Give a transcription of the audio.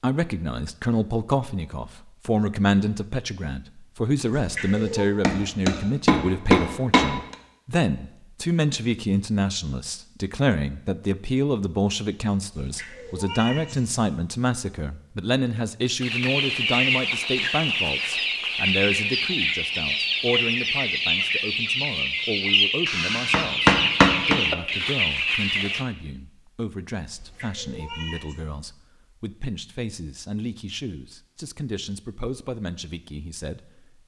I recognized Colonel Polkovnikov, former commandant of Petrograd, for whose arrest the Military Revolutionary Committee would have paid a fortune. Then, 2 Mensheviki internationalists declaring that the appeal of the Bolshevik councillors was a direct incitement to massacre, but Lenin has issued an order to dynamite the state bank vaults, and there is a decree just out ordering the private banks to open tomorrow, or we will open them ourselves. Girl after girl came to the Tribune, overdressed, fashion-aping little girls, with pinched faces and leaky shoes, just conditions proposed by the Mensheviki, he said,